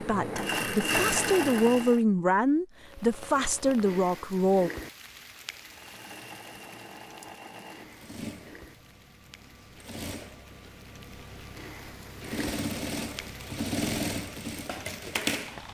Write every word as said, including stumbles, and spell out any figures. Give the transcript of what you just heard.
But the faster the Wolverine ran, the faster the rock rolled.